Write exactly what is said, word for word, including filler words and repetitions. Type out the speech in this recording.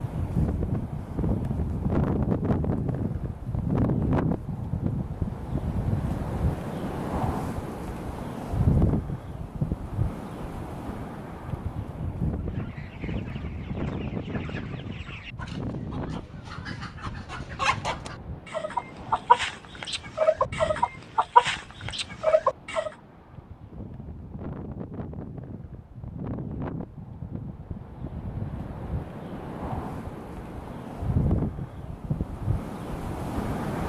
(no speech)